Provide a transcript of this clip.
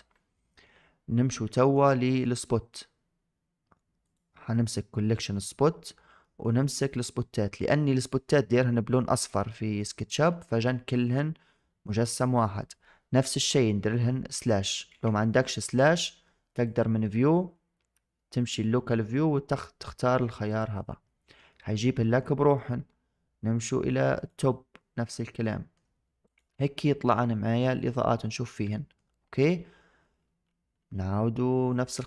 نمشوا توا للسبوت، حنمسك كولكشن سبوت ونمسك السبوتات، لاني السبوتات دايرهن بلون اصفر في سكتش اب فجن كلهن مجسم واحد. نفس الشيء نديرلهن سلاش، لو ما عندكش سلاش تقدر من فيو تمشي اللوكال فيو وتختار الخيار هذا حيجيبهن لك بروحن. نمشوا الى التوب نفس الكلام، هيك يطلع انا معايا الاضاءات نشوف فيهن. اوكي نعودوا نفس